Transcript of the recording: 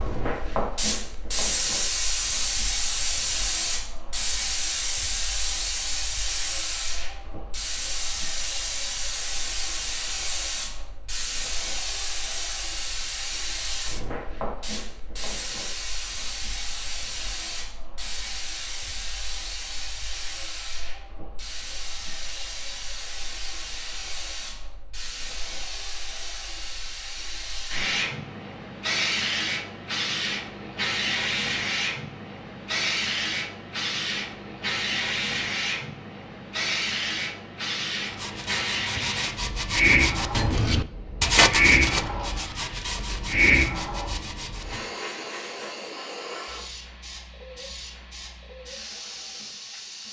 (no speech)